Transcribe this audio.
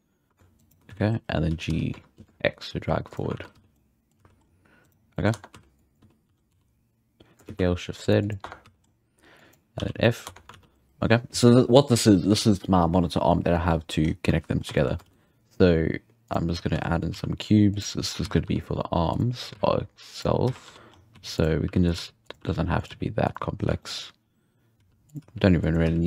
Okay, and then GX to drag forward. Okay. Scale Shift Z, and then F. Okay, so what this is my monitor arm that I have to connect them together. So I'm just going to add in some cubes. This is going to be for the arms itself. So we can just, doesn't have to be that complex. Don't even really need